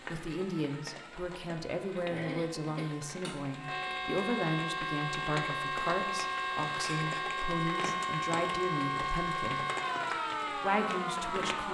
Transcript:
with the Indians, who were camped everywhere in the woods along the Assiniboine, the overlanders began to barter for carts, oxen, ponies, and dried deer meat or pemmican. Wagons to which